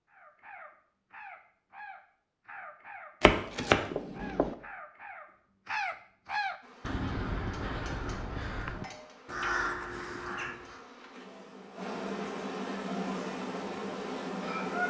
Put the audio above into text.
(no speech)